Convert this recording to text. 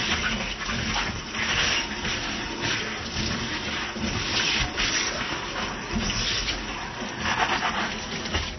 (no speech)